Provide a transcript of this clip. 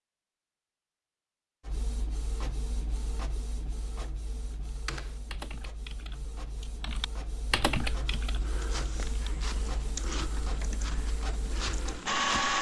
(no speech)